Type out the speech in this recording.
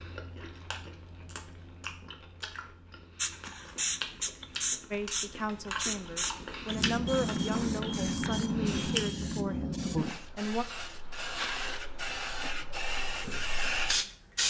The council chambers when a number of young nobles suddenly appeared before him, and one